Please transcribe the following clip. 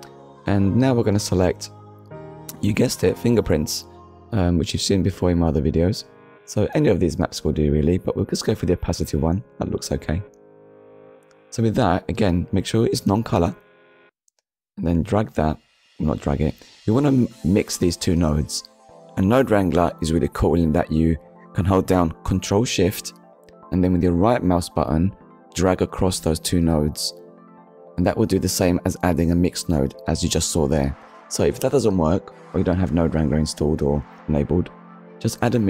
And now we're going to select, you guessed it, fingerprints, which you've seen before in my other videos. So any of these maps will do really, but we'll just go for the opacity one. That looks okay. So with that, again, make sure it's non-color, and then drag that, not drag it. You want to mix these two nodes. And Node Wrangler is really cool in that you can hold down Control-Shift, and then with your right mouse button, drag across those two nodes. And that will do the same as adding a mixed node, as you just saw there. So if that doesn't work, or you don't have Node Wrangler installed or enabled, just add a